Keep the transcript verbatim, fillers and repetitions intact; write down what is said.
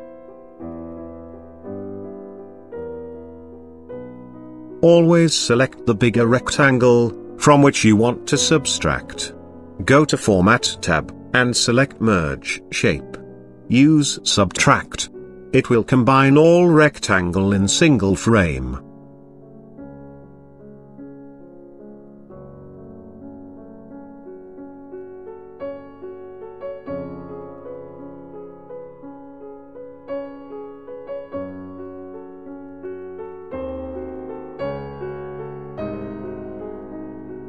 Always select the bigger rectangle, from which you want to subtract. Go to Format tab, and select Merge Shape. Use Subtract. It will combine all rectangle in single frame.